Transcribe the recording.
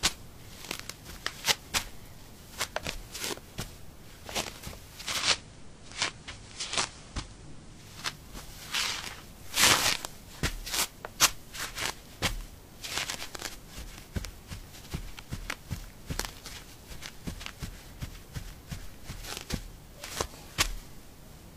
(no speech)